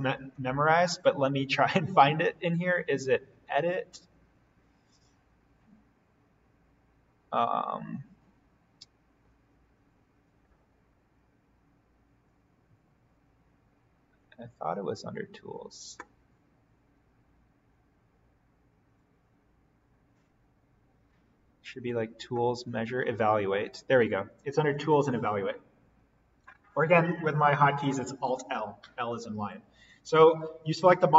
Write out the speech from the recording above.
memorized, but let me try and find it in here. Is it edit? I thought it was under tools. Should be like tools, measure, evaluate. There we go. It's under tools and evaluate. Or again, with my hotkeys, it's Alt-L. L is in line. So you select the